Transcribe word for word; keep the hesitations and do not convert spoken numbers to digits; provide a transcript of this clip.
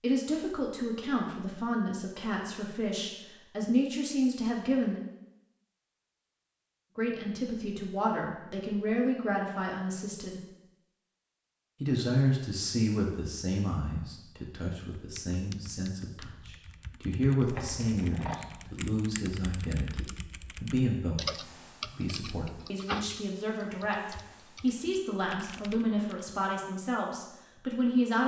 It is difficult to account for the fondness of cats for fish, as nature seems to have given them great antipathy to water they can rarely gratify unassisted. He desires to see with the same eyes, to touch with the same sense of touch, to hear with the same ears, to lose his identity, to be in both, to be supported. Reach the observer direct. He sees the lamps or luminiferous bodies themselves, but when he is out